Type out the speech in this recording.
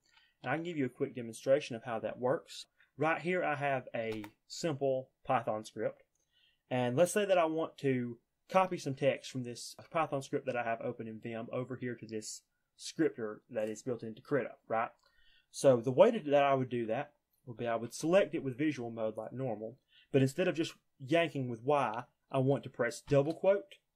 And I can give you a quick demonstration of how that works. Right here I have a simple Python script. And let's say that I want to copy some text from this Python script that I have open in Vim over here to this scripter that is built into Krita, right? So the way that I would do that would be I would select it with visual mode like normal, but instead of just yanking with Y, I want to press double quote